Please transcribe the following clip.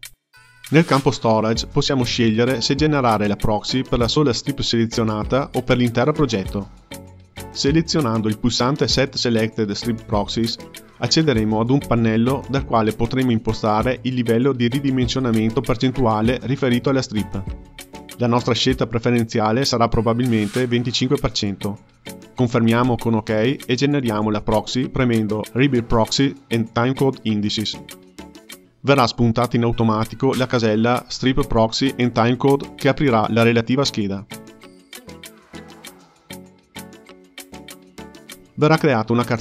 Nel campo Storage possiamo scegliere se generare la proxy per la sola strip selezionata o per l'intero progetto. Selezionando il pulsante Set Selected Strip Proxies accederemo ad un pannello dal quale potremo impostare il livello di ridimensionamento percentuale riferito alla strip. La nostra scelta preferenziale sarà probabilmente 25%. Confermiamo con OK e generiamo la proxy premendo Rebuild Proxy and Timecode Indices. Verrà spuntata in automatico la casella Strip Proxy and Timecode che aprirà la relativa scheda. Verrà creata una cartella